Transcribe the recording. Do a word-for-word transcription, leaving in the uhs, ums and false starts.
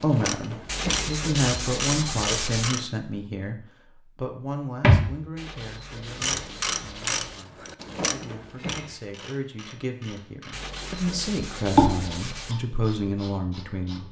Oh man, this we have but one part of him who sent me here, but one last lingering care for you. For God's sake, urge you to give me a hearing. For heaven's sake, cried Marlowe, interposing an alarm between them.